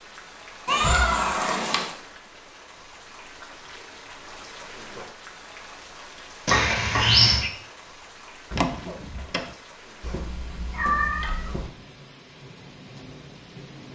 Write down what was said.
(no speech)